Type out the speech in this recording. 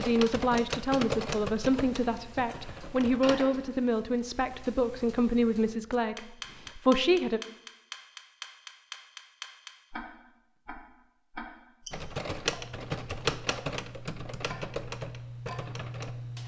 Dean was obliged to tell Mrs. Tulliver something to that effect when he rode over to the mill to inspect the books in company with Mrs. Glegg, for she had